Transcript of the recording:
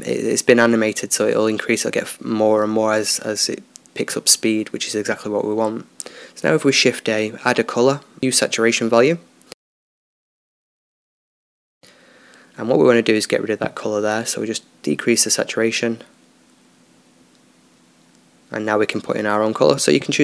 it's been animated, so it'll get more and more as it picks up speed, which is exactly what we want. So now if we Shift A, add a colour, use saturation value, and what we want to do is get rid of that colour there, so we just decrease the saturation, and now we can put in our own colour. So you can choose